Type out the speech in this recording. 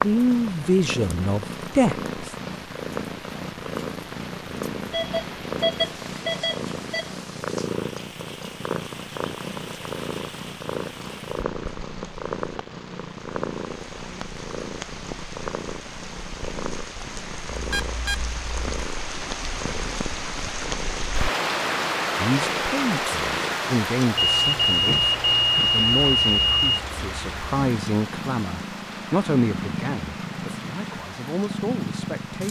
true vision of depth. These painters gained the second. The noise increased to a surprising clamour, not only of the gang, but likewise of almost all the spectators.